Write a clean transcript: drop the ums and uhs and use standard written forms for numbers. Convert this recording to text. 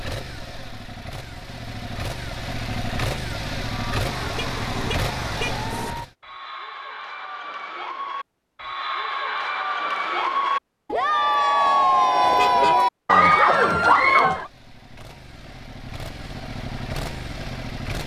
(no speech)